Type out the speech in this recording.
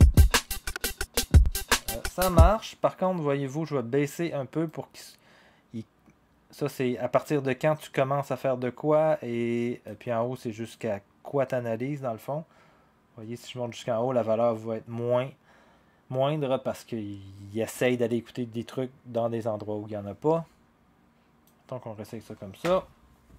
Ça marche. Par contre, voyez-vous, je vais baisser un peu pour qu'il... Ça, c'est à partir de quand tu commences à faire de quoi. Et puis en haut, c'est jusqu'à quoi tu analyses, dans le fond. Vous voyez, si je monte jusqu'en haut, la valeur va être moindre parce qu'il essaye d'aller écouter des trucs dans des endroits où il n'y en a pas. Donc, on réessaye ça comme ça.